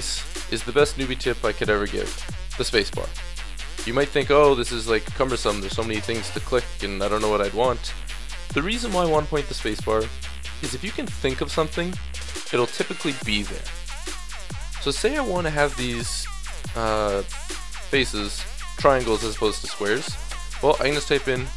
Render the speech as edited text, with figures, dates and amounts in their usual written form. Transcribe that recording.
This is the best newbie tip I could ever give, the spacebar. You might think, oh, this is like cumbersome, there's so many things to click and I don't know what I'd want. The reason why I want to point the spacebar is if you can think of something, it'll typically be there. So say I want to have these faces, triangles as opposed to squares. Well, I can just type in